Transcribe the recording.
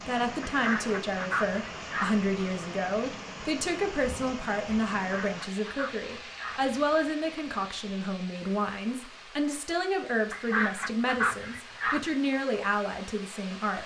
that at the time to which I refer, 100 years ago, they took a personal part in the higher branches of cookery, as well as in the concoction of homemade wines, and distilling of herbs for domestic medicines, which are nearly allied to the same art.